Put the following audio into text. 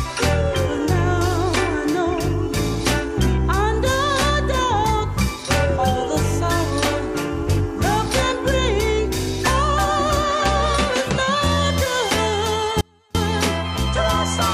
(no speech)